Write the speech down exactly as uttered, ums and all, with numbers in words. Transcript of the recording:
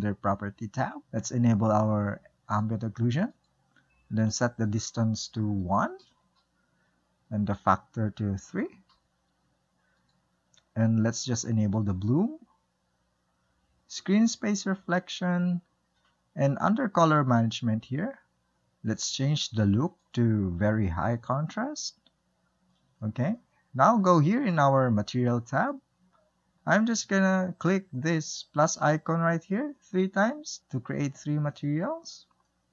the property tab. Let's enable our ambient occlusion. Then set the distance to one and the factor to three. And let's just enable the bloom, screen space reflection, and under color management here, let's change the look to very high contrast. Okay, now go here in our material tab. I'm just gonna click this plus icon right here three times to create three materials.